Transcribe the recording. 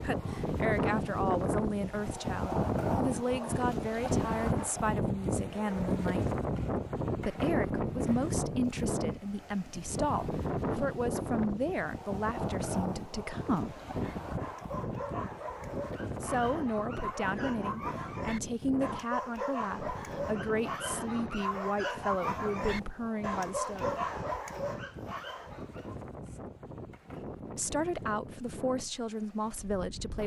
But Eric, after all, was only an earth child, and his legs got very tired in spite of the music and the moonlight. But Eric was most interested in the empty stall, for it was from there the laughter seemed to come. So Nora put down her knitting, and taking the cat on her lap, a great sleepy white fellow who had been purring by the stove, started out for the Forest Children's Moss Village to play